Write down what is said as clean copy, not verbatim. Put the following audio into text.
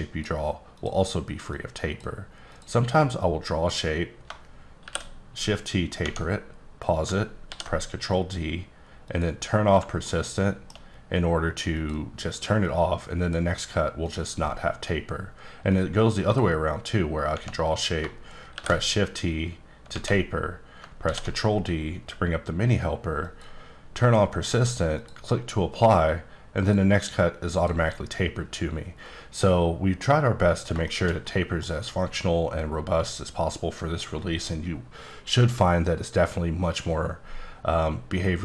shape you draw will also be free of taper. Sometimes I will draw a shape, Shift-T, taper it, pause it, press Ctrl-D, and then turn off persistent in order to just turn it off, and then the next cut will just not have taper. And it goes the other way around too, where I could draw a shape, press Shift-T to taper, press Ctrl-D to bring up the mini helper, turn on persistent, click to apply, and then the next cut is automatically tapered to me. So we've tried our best to make sure that taper is as functional and robust as possible for this release, and you should find that it's definitely much more behavioral